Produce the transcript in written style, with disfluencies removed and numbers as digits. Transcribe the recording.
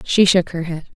She shook her head.